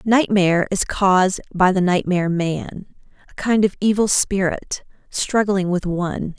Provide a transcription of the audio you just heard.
Nightmare is caused by the nightmare man, a kind of evil spirit struggling with one